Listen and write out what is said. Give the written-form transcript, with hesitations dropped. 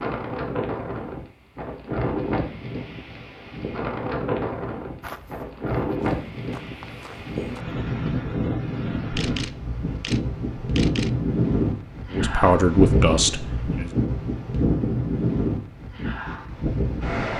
It was powdered with dust.